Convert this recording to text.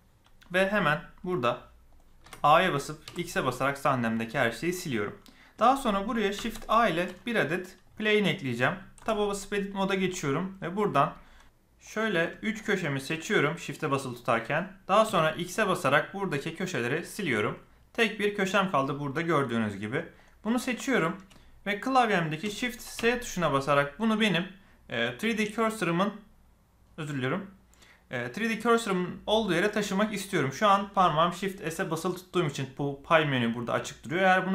Ve hemen burada A'ya basıp X'e basarak sahnemdeki her şeyi siliyorum. Daha sonra buraya Shift A ile bir adet plane ekleyeceğim. Tab'a basıp Edit moda geçiyorum ve buradan şöyle 3 köşemi seçiyorum Shift'e basılı tutarken. Daha sonra X'e basarak buradaki köşeleri siliyorum. Tek bir köşem kaldı burada gördüğünüz gibi. Bunu seçiyorum ve klavyemdeki Shift S tuşuna basarak bunu benim 3D cursor'ımın olduğu yere taşımak istiyorum. Şu an parmağım Shift S'e basılı tuttuğum için bu pay menü burada açık duruyor. Eğer bunu